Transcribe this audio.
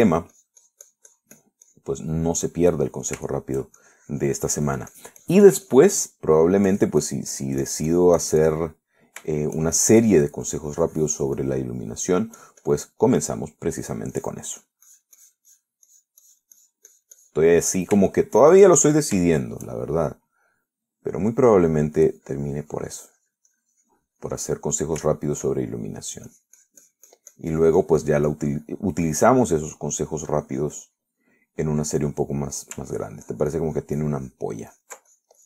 tema, pues no se pierda el consejo rápido de esta semana. Y después, probablemente, pues si decido hacer una serie de consejos rápidos sobre la iluminación, pues comenzamos precisamente con eso. Estoy así como que todavía lo estoy decidiendo, la verdad. Pero muy probablemente termine por eso. Por hacer consejos rápidos sobre iluminación. Y luego pues ya utilizamos esos consejos rápidos en una serie un poco más grande. Te parece como que tiene una ampolla.